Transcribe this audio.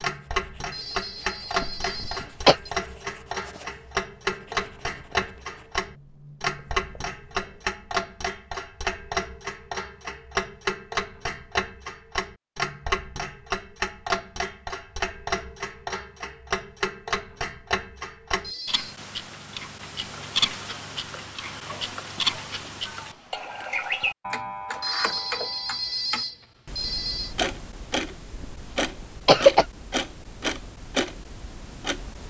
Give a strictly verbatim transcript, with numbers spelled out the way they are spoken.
(no speech)